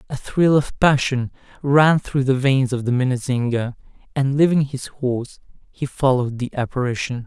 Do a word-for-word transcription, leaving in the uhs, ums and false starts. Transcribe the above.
A thrill of passion ran through the veins of the Menzinga, and leaving his horse, he followed the apparition.